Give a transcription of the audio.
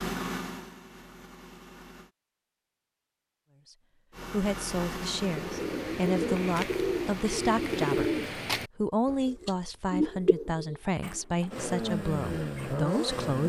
who had sold his shares, and of the luck of the stock jobber, who only lost 500,000 francs by such a blow. Those clothes